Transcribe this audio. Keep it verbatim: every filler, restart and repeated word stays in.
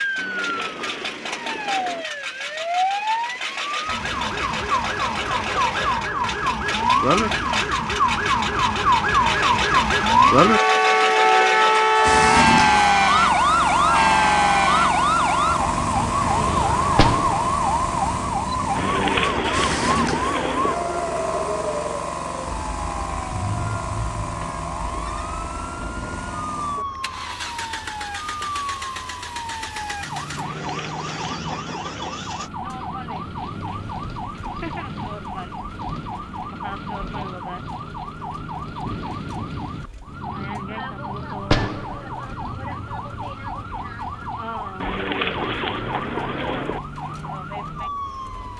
Run it. Run it.